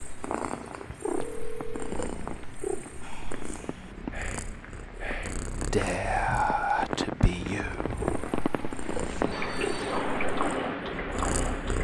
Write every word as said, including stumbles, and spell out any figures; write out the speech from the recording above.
Dare to be you.